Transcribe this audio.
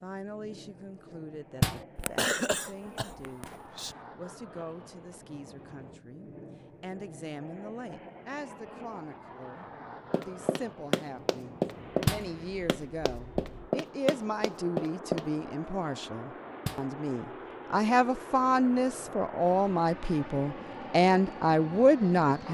Finally, she concluded that the best thing to do was to go to the Skeezer country and examine the lake. As the chronicler of these simple happenings many years ago, it is my duty to be impartial. And me, I have a fondness for all my people, and I would not